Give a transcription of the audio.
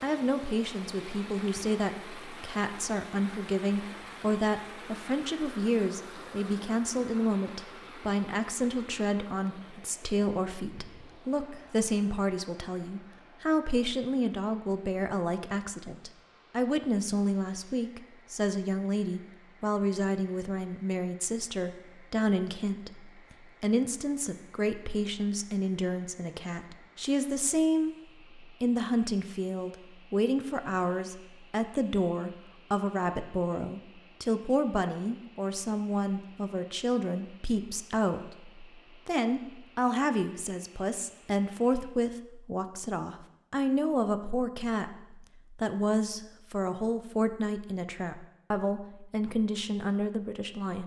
I have no patience with people who say that cats are unforgiving, or that a friendship of years may be cancelled in a moment by an accidental tread on its tail or feet. Look, the same parties will tell you how patiently a dog will bear a like accident. I witnessed only last week, says a young lady, while residing with my married sister down in Kent, an instance of great patience and endurance in a cat. She is the same in the hunting field, waiting for hours at the door of a rabbit burrow, till poor Bunny or someone of her children peeps out. Then, "I'll have you," says Puss, and forthwith walks it off. I know of a poor cat that was for a whole fortnight in a trap, and conditioned under the British Lion.